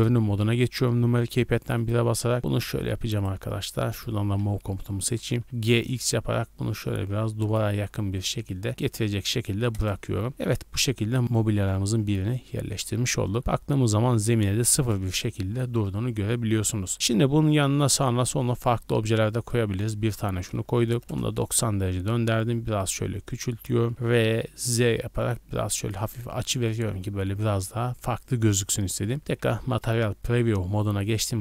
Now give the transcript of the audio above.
Görünüm moduna geçiyorum. Numaralı keypad'den 1'e basarak bunu şöyle yapacağım arkadaşlar. Şuradan da move komutumu seçeyim. GX yaparak bunu şöyle biraz duvara yakın bir şekilde getirecek şekilde bırakıyorum. Evet, bu şekilde mobilyalarımızın birini yerleştirmiş olduk. Baktığımız zaman zemine de sıfır bir şekilde durduğunu görebiliyorsunuz. Şimdi bunun yanına sağına soluna farklı objeler de koyabiliriz. Bir tane şunu koyduk. Bunu da 90 derece döndürdüm. Biraz şöyle küçültüyorum ve Z yaparak biraz şöyle hafif açı veriyorum ki böyle biraz daha farklı gözüksün istedim. Tekrar Material Preview moduna geçtim.